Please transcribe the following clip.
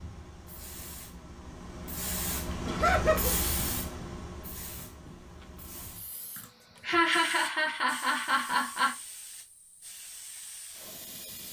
(no speech)